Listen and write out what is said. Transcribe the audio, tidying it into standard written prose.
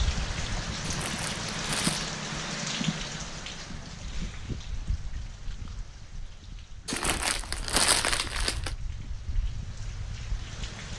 (no speech)